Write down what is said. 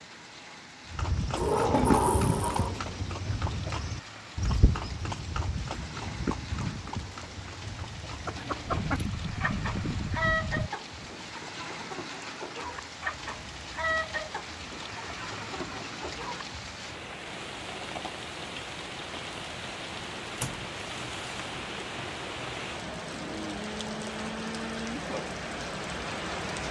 (no speech)